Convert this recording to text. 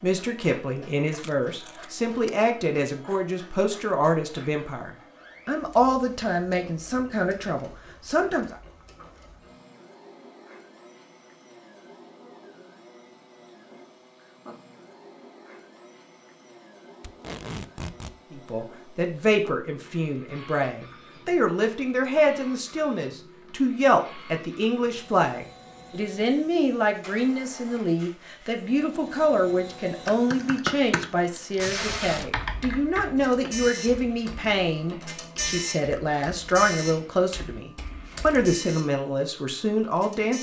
Mr. Kipling, in his verse, simply acted as a gorgeous poster artist of empire. I'm all the time making some kind of trouble. Sometimes people that vapor and fume and brag. They are lifting their heads in the stillness to yelp at the English flag. It is in me like greenness in the leaf, that beautiful color which can only be changed by sere decay. Do you not know that you are giving me pain? She said at last, drawing a little closer to me. Wonder the sentimentalists were soon all dancing